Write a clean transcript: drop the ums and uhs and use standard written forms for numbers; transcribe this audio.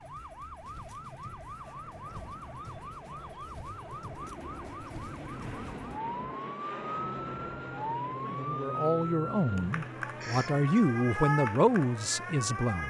You're all your own. What are you when the rose is blown?